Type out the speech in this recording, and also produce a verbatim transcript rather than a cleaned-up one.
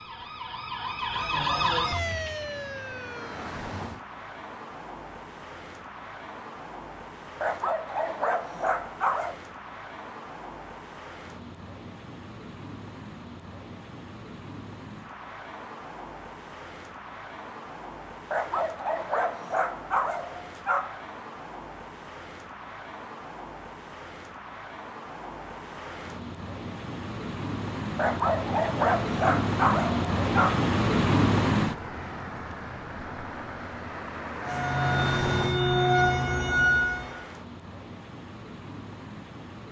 (no speech)